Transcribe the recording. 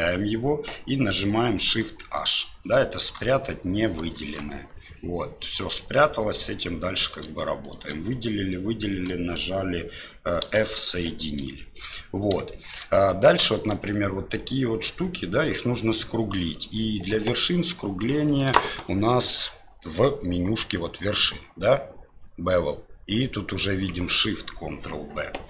его и нажимаем Shift-H. Да, это спрятать не выделенное. Вот, все спряталось, с этим дальше как бы работаем. Выделили, нажали F, соединили. Вот. Дальше вот, например, вот такие вот штуки, да, их нужно скруглить. И для вершин скругление у нас в менюшке вот вершин, да, Bevel. И тут уже видим Shift-Ctrl-B.